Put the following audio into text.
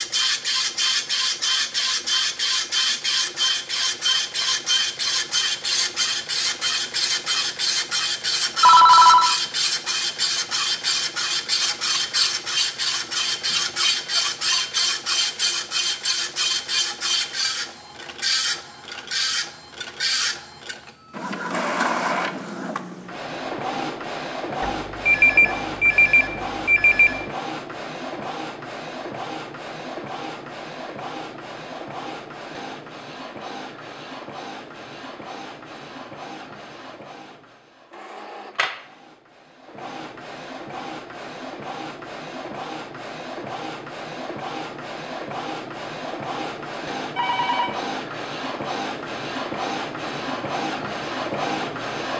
(no speech)